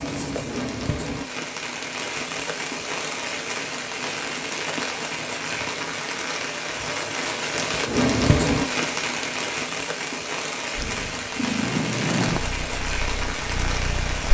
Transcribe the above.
(no speech)